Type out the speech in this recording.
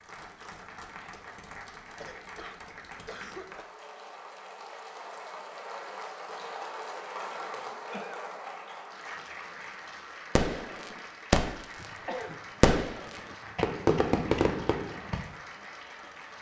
(no speech)